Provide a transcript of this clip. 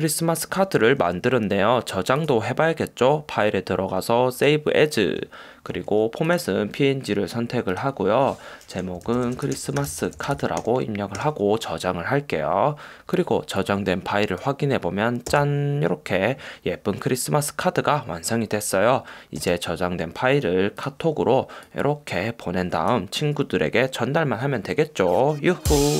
크리스마스 카드를 만들었네요. 저장도 해봐야겠죠. 파일에 들어가서 Save As, 그리고 포맷은 PNG를 선택을 하고요. 제목은 크리스마스 카드라고 입력을 하고 저장을 할게요. 그리고 저장된 파일을 확인해 보면 짠, 이렇게 예쁜 크리스마스 카드가 완성이 됐어요. 이제 저장된 파일을 카톡으로 이렇게 보낸 다음 친구들에게 전달만 하면 되겠죠. 유후!